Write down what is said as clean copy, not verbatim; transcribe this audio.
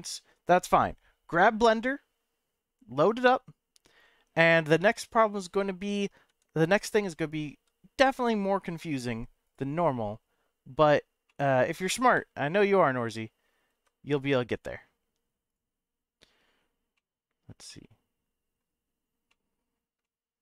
That's fine. Grab Blender, load it up, and the next problem is going to be, the next thing is going to be definitely more confusing than normal, but if you're smart, I know you are, Norzy, you'll be able to get there. Let's see.